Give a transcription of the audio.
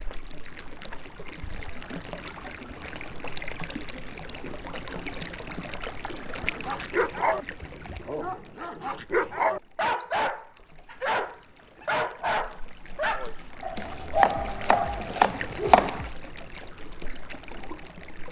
(no speech)